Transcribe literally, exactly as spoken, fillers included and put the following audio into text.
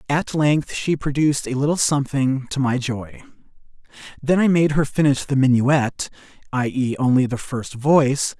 At length she produced a little something to my joy. Then I made her finish the minuet, that is only the first voice,